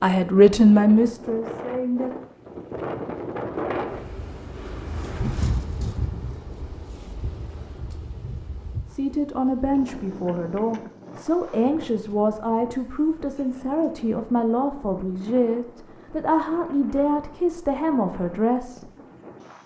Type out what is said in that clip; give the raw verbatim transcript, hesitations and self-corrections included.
I had written my mistress saying that seated on a bench before her door. So anxious was I to prove the sincerity of my love for Brigitte that I hardly dared kiss the hem of her dress.